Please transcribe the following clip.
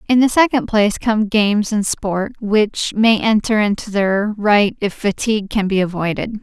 In the second place come games and sport, which may enter into their right if fatigue can be avoided.